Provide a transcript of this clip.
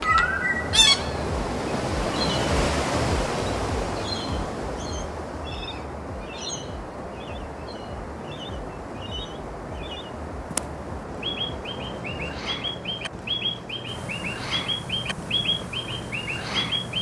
(no speech)